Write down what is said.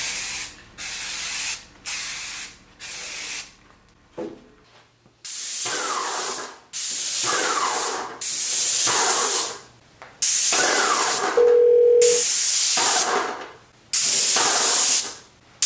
(no speech)